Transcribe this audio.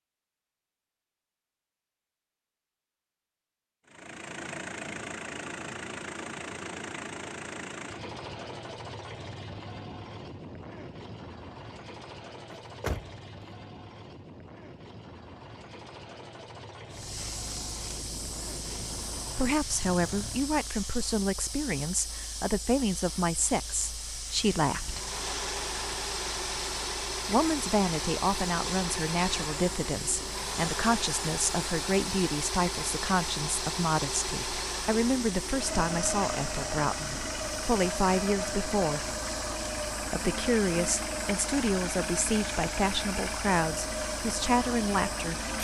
Perhaps, however, you write from personal experience of the failings of my sex. She laughed. Woman's vanity often outruns her natural diffidence, and the consciousness of her great beauty stifles the conscience of modesty. I remember the first time I saw Ethel Broughton, fully 5 years before. Of the curious, and studios are besieged by fashionable crowds whose chatter and laughter